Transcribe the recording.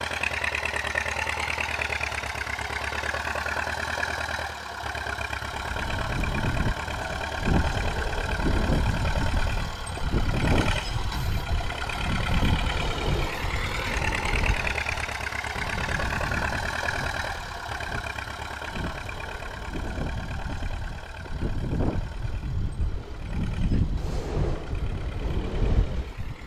(no speech)